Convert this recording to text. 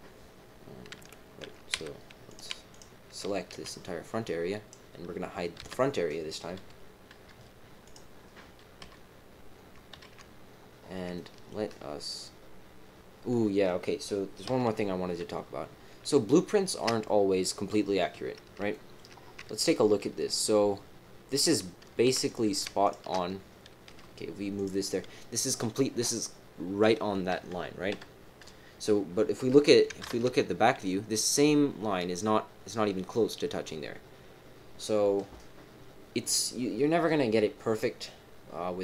Right, so let's select this entire front area, and we're going to hide the front area this time. And let us... Ooh, yeah, okay, so there's one more thing I wanted to talk about. So blueprints aren't always completely accurate, right? Let's take a look at this. So this is basically spot on. Okay, if we move this there, this is complete. This is right on that line, right? So, but if we look at the back view, this same line is not even close to touching there. So you're never gonna get it perfect with